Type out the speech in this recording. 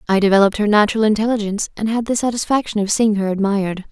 I developed her natural intelligence and had the satisfaction of seeing her admired.